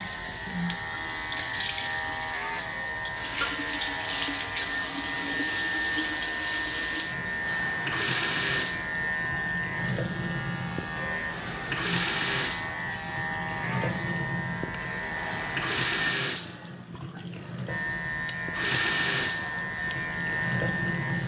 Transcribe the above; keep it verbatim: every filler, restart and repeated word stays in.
(no speech)